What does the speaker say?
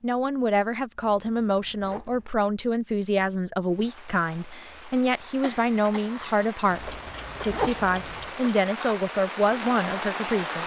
No one would ever have called him emotional or prone to enthusiasms of a weak kind, and yet he was by no means hard of heart. 65. And Dennis Oglethorpe was one of her caprices.